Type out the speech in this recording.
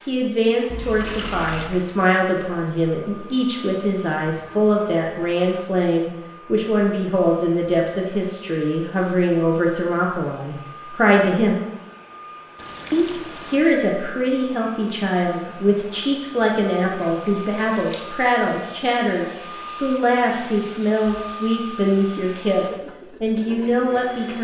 He advanced towards the 5, who smiled upon him, and each with his eyes full of that grand flame which one beholds in the depths of history hovering over Thermopylae, cried to him, "Here is a pretty healthy child, with cheeks like an apple, who babbles, prattles, chatters, who laughs, who smells sweet beneath your kiss, and do you know what becomes